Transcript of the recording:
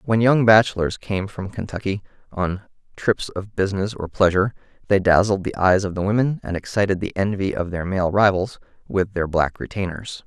When young bachelors came from Kentucky on trips of business or pleasure, they dazzled the eyes of the women and excited the envy of their male rivals with their black retainers.